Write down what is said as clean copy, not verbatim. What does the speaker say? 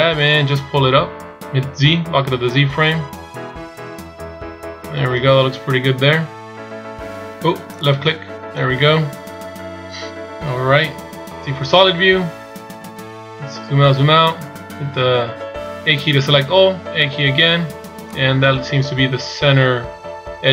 Yeah, man, just pull it up. Hit Z, lock it at the Z frame. There we go, that looks pretty good there. Oh, left click. There we go. Alright, see for solid view. Let's zoom out. Hit the A key to select all, A key again, and that seems to be the center